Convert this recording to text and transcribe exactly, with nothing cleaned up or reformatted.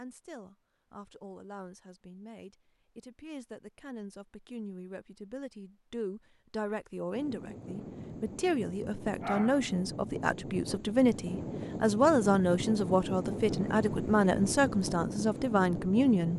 And still, after all allowance has been made, it appears that the canons of pecuniary reputability do, directly or indirectly, materially affect our notions of the attributes of divinity, as well as our notions of what are the fit and adequate manner and circumstances of divine communion.